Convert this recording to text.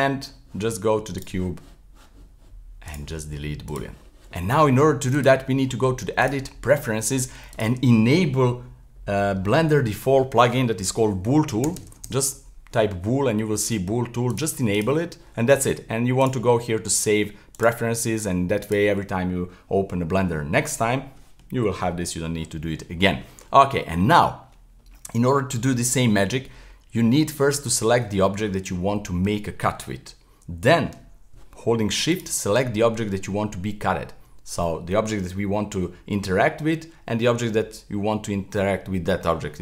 and just go to the cube and just delete Boolean. And now in order to do that, we need to go to the Edit, Preferences, and enable Blender default plugin that is called Bool Tool. Just type Bool and you will see Bool Tool, just enable it and that's it. And you want to go here to save preferences, and that way every time you open the Blender next time, you will have this, you don't need to do it again. Okay, and now, in order to do the same magic, you need first to select the object that you want to make a cut with. Then, holding Shift, select the object that you want to be cutted. So the object that we want to interact with and the object that you want to interact with that object.